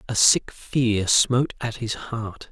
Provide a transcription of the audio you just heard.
A sick fear smote at his heart.